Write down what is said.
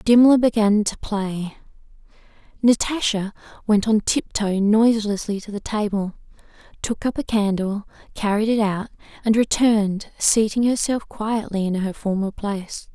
Dimmler began to play. Natasha went on tiptoe noiselessly to the table, took up a candle, carried it out, and returned, seating herself quietly in her former place.